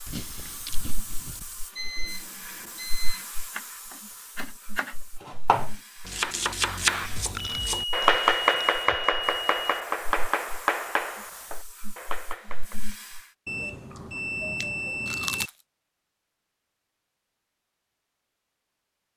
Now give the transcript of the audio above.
(no speech)